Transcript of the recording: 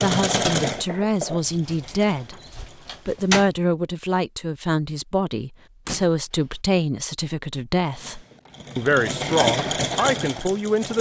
The husband of Thérèse was indeed dead, but the murderer would have liked to have found his body so as to obtain a certificate of death. Very strong. I can pull you into the